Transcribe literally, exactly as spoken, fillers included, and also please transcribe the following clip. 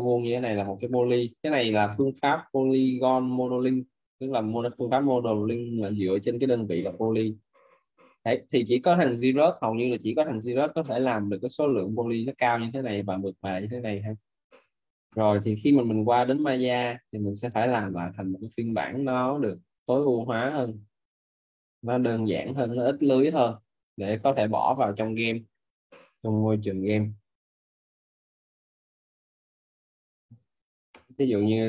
như thế này là một cái poly. Cái này là phương pháp polygon modeling, tức là phương pháp modeling mà dựa trên cái đơn vị là poly. Đấy, thì chỉ có thằng Zeros, hầu như là chỉ có thằng Zeros có thể làm được cái số lượng poly nó cao như thế này và mượt mà như thế này ha. Rồi thì khi mà mình qua đến Maya thì mình sẽ phải làm lại thành một cái phiên bản nó được tối ưu hóa hơn, nó đơn giản hơn, nó ít lưới hơn để có thể bỏ vào trong game, trong môi trường game. Ví dụ như